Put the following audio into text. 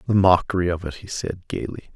The mockery of it, he said gaily.